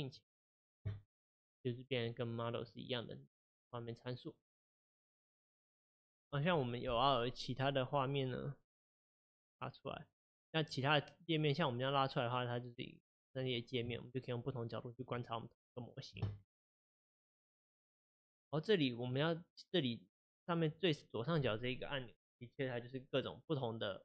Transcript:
并且就是变成跟 model 是一样的画面参数。像我们有其他的画面呢拉出来，那其他的界面像我们这样拉出来的话，它就是3D的界面，我们就可以用不同角度去观察我们的模型。这里我们这里上面最左上角这一个按钮，的确它就是各种不同的